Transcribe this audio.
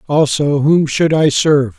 Also, whom should I serve?